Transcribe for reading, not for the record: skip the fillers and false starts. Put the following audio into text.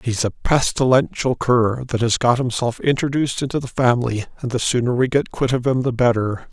He's a pestilential cur that has got himself introduced into the family, and the sooner we get quit of him the better.